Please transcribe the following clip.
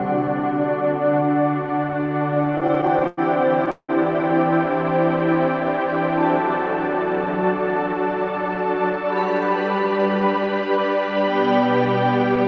(no speech)